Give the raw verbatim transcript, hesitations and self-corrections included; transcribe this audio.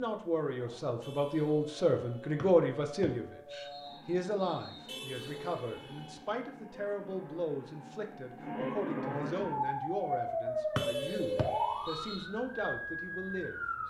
not worry yourself about the old servant Grigory Vasilyevich. He is alive, he has recovered, and in spite of the terrible blows inflicted, according to his own and your evidence, by you, there seems no doubt that he will live,